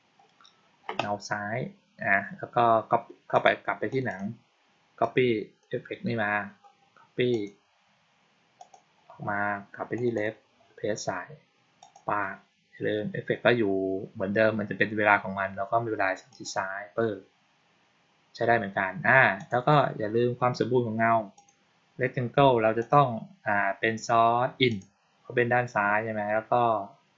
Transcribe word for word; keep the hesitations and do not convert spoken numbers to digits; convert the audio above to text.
เงาซ้ายอ่ะแล้วก็ก็เข้าไปกลับไปที่หนัง copy effect นี่มา copy ออกมากลับไปที่ left paste ซ้ายปากเริ่มเอฟเฟกต์ก็อยู่เหมือนเดิมมันจะเป็นเวลาของมันแล้วก็มีเวลาที่ซ้ายเปิดใช้ได้เหมือนกันอ่าแล้วก็อย่าลืมความสมบูรณ์ของเงา rectangle เราจะต้องอ่าเป็น source in เพราะเป็นด้านซ้ายใช่ไหมแล้วก็